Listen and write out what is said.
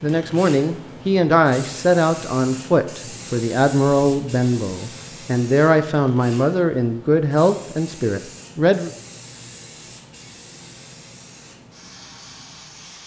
The next morning, he and I set out on foot for the Admiral Benbow, and there I found my mother in good health and spirit.